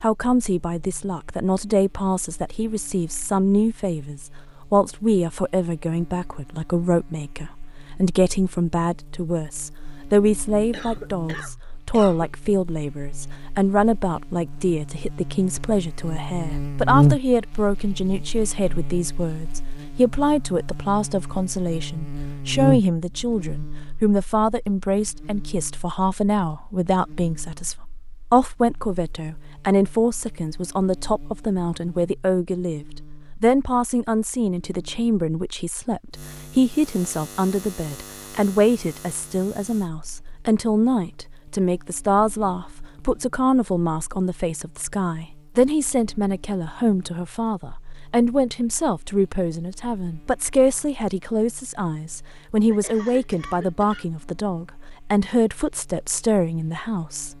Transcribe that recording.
How comes he by this luck that not a day passes that he receives some new favours, whilst we are forever going backward like a rope-maker, and getting from bad to worse, though we slave like dogs, toil like field labourers, and run about like deer to hit the king's pleasure to a hair. But after he had broken Jannuccio's head with these words, he applied to it the plaster of consolation, showing him the children, whom the father embraced and kissed for half an hour without being satisfied. Off went Corvetto, and in 4 seconds was on the top of the mountain where the ogre lived. Then, passing unseen into the chamber in which he slept, he hid himself under the bed, and waited as still as a mouse, until night, to make the stars laugh, puts a carnival mask on the face of the sky. Then he sent Menechella home to her father, and went himself to repose in a tavern. But scarcely had he closed his eyes, when he was awakened by the barking of the dog, and heard footsteps stirring in the house.